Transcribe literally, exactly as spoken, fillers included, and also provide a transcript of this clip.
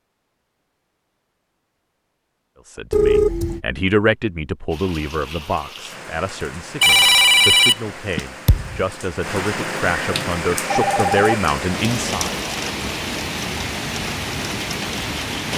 said to me, and he directed me to pull the lever of the box at a certain signal. The signal came just as a terrific crash of thunder shook the very mountain inside.